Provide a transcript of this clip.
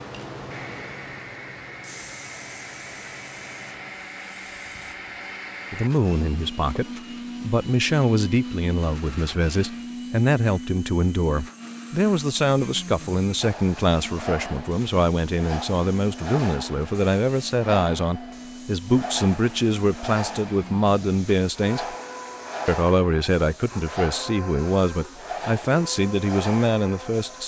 The moon in his pocket, but Michel was deeply in love with Miss Vezzis, and that helped him to endure. There was the sound of a scuffle in the second-class refreshment room, so I went in and saw the most villainous loafer that I've ever set eyes on. His boots and breeches were plastered with mud and beer stains. All over his head. I couldn't at first see who he was, but I fancied that he was a man in the first